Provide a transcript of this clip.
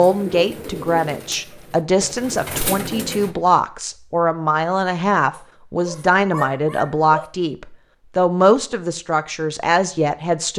Golden Gate to Greenwich, a distance of 22 blocks, or a mile and a half, was dynamited a block deep, though most of the structures as yet had stood